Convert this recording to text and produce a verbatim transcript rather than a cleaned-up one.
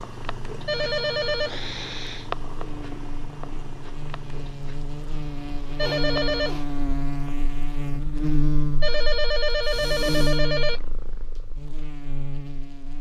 (no speech)